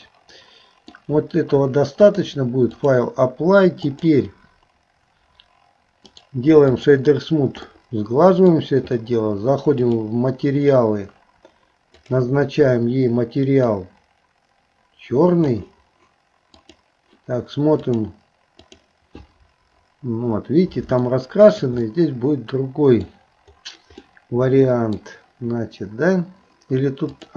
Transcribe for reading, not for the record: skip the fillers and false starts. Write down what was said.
Вот этого достаточно будет. Файл apply. Теперь делаем Shader Smooth. Сглаживаем все это дело. Заходим в материалы. Назначаем ей материал черный. Так, смотрим. Вот, видите, там раскрашенный. Здесь будет другой вариант. Значит, да? Или тут